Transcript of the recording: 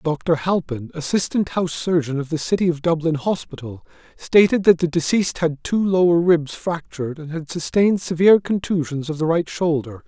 Dr. Halpin, assistant house surgeon of the City of Dublin Hospital, stated that the deceased had 2 lower ribs fractured and had sustained severe contusions of the right shoulder,